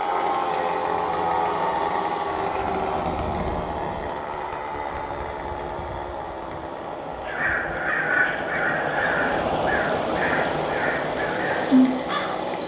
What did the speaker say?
(no speech)